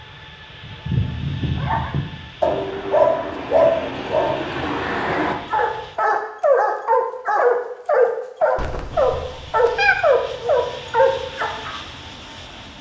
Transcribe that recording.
(no speech)